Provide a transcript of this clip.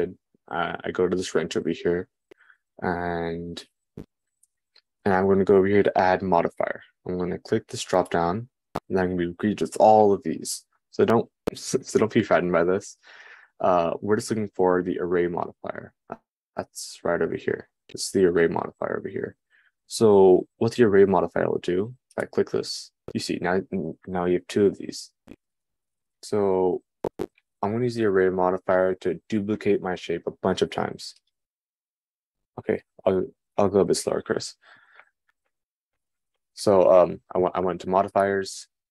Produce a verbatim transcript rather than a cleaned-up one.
Uh, I go to this wrench over here, and and I'm going to go over here to add modifier. I'm going to click this drop down, and I'm going to be greeted with all of these. So don't so don't be frightened by this. Uh, we're just looking for the array modifier. That's right over here. It's the array modifier over here. So what the array modifier will do, if I click this, you see now now you have two of these. So I'm going to use the array modifier to duplicate my shape a bunch of times. Okay, I'll I'll go a bit slower, Chris. So um, I went I went to modifiers,